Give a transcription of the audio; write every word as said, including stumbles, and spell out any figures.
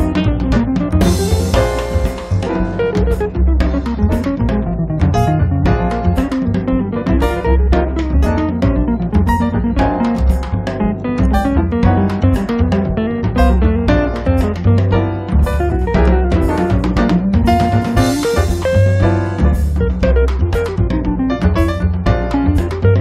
(no speech)